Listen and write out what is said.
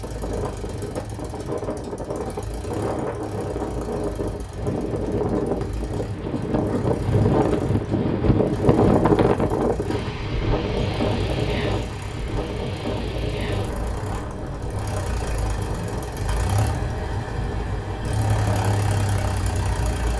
(no speech)